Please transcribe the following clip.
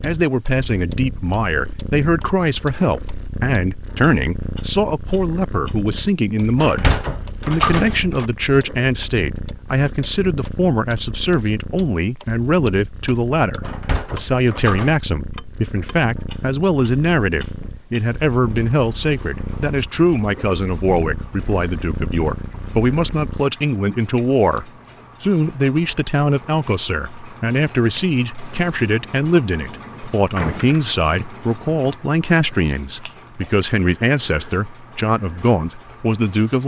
As they were passing a deep mire, they heard cries for help, and, turning, saw a poor leper who was sinking in the mud. In the connection of the church and state, I have considered the former as subservient only and relative to the latter, a salutary maxim, if in fact, as well as in narrative, it had ever been held sacred. "That is true, my cousin of Warwick," replied the Duke of York, "but we must not plunge England into war." Soon they reached the town of Alcocer, and after a siege, captured it and lived in it. Fought on the king's side were called Lancastrians, because Henry's ancestor, John of Gaunt, was the Duke of